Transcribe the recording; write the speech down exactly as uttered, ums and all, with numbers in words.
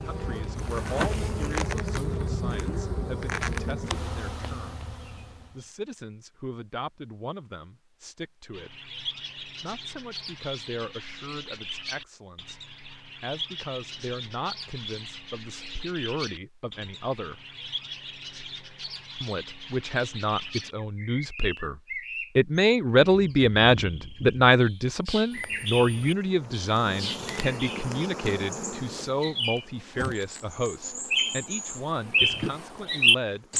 countries where all theories of social science have been contested in their turn. The citizens who have adopted one of them stick to it, not so much because they are assured of its excellence, as because they are not convinced of the superiority of any other. Hamlet, which has not its own newspaper. It may readily be imagined that neither discipline nor unity of design can be communicated to so multifarious a host, and each one is consequently led